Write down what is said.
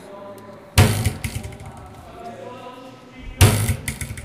(no speech)